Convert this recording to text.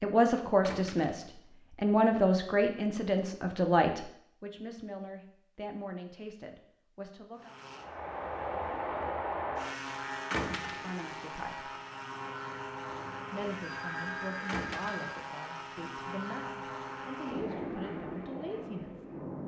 It was, of course, dismissed, and one of those great incidents of delight which Miss Milner that morning tasted was to look unoccupied. Then her time working at all of the bar beat to the metal, and they used to put it down to laziness.